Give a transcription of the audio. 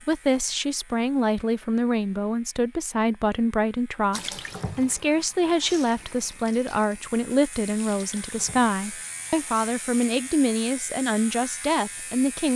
With this, she sprang lightly from the rainbow and stood beside Button-Bright and Trot, and scarcely had she left the splendid arch when it lifted and rose into the sky. My father from an ignominious and unjust death, and the king